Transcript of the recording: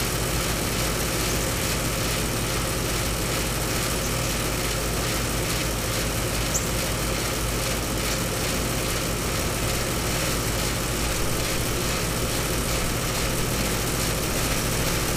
(no speech)